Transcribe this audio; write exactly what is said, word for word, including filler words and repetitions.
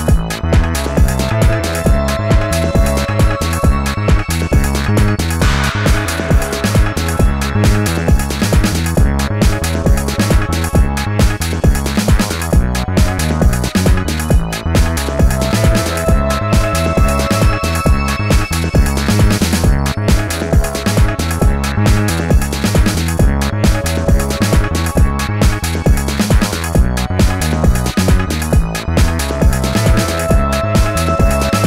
(no speech)